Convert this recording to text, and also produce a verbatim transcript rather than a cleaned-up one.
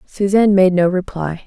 Suzanne made no reply.